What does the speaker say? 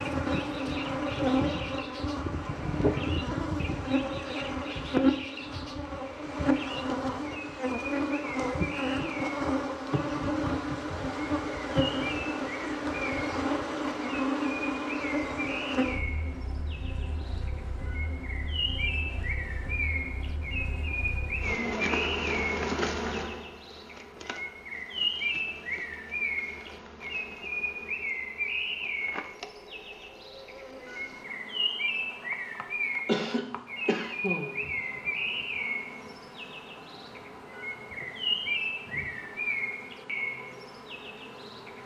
(no speech)